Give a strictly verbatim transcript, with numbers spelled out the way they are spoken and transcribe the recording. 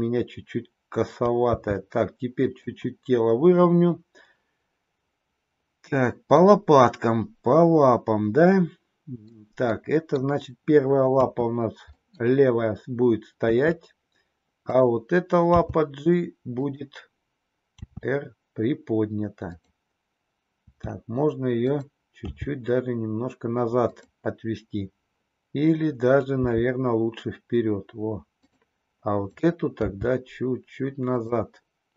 У меня чуть-чуть косоватая. Так, теперь чуть-чуть тело выровню. Так, по лопаткам, по лапам, да? Так, это значит первая лапа у нас левая будет стоять. А вот эта лапа G будет R приподнята. Так, можно ее чуть-чуть даже немножко назад отвести. Или даже, наверное, лучше вперед. Во. А вот эту тогда чуть-чуть назад.